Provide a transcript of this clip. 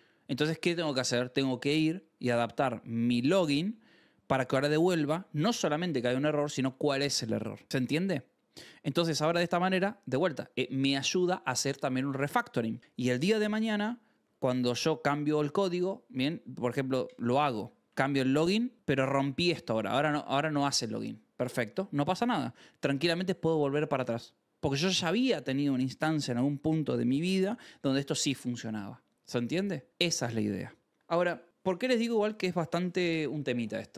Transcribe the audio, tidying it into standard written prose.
Entonces, ¿qué tengo que hacer? Tengo que ir y adaptar mi login para que ahora devuelva no solamente que hay un error, sino cuál es el error. ¿Se entiende? Entonces, ahora de esta manera, de vuelta, me ayuda a hacer también un refactoring. Y el día de mañana, cuando yo cambio el código, bien, por ejemplo, lo hago, cambio el login, pero rompí esto ahora no hace login. Perfecto, no pasa nada. Tranquilamente puedo volver para atrás. Porque yo ya había tenido una instancia en algún punto de mi vida donde esto sí funcionaba. ¿Se entiende? Esa es la idea. Ahora, ¿por qué les digo igual que es bastante un temita esto?